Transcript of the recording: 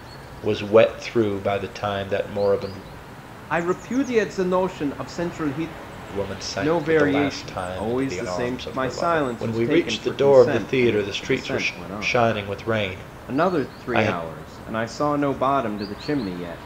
was wet through by the time that moribund... I repudiate the notion of central heat. Woman sank no variation, the last time always the same. My silence. When we reached the door of the theater, the streets were shining with rain. Another 3 hours, and I saw no bottom to the chimney yet.